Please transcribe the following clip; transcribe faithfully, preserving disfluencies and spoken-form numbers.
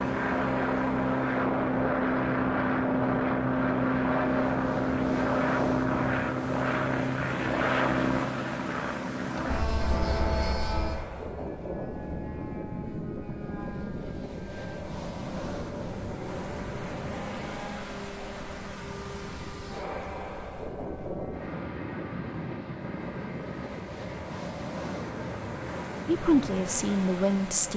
Frequently I've seen the winged steed